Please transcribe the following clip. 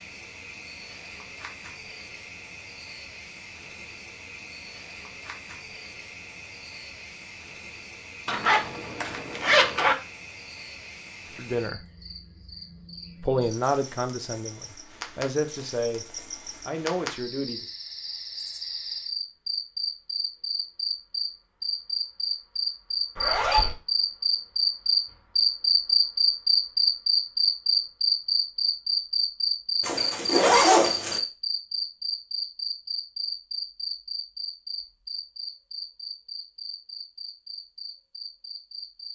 For dinner. Napoleon nodded condescendingly, as if to say, I know it's your duty.